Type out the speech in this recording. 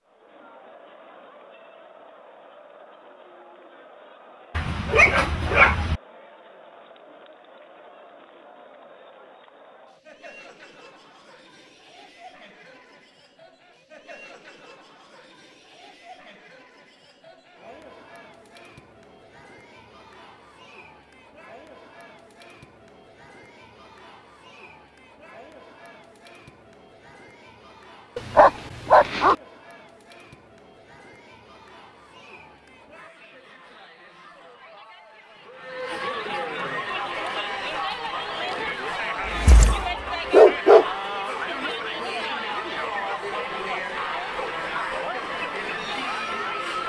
(no speech)